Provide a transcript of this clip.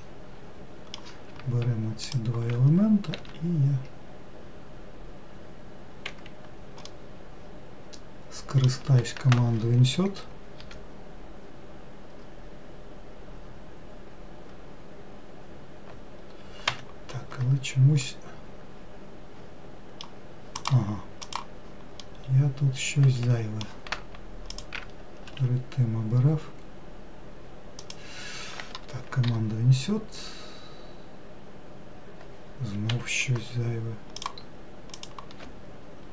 Беремо ці два елемента і я скористаюсь командою insert. Так, але чомусь... Ага. Я тут щось зайве перед тим обирав. Так, команда insert. Знов щось зайве.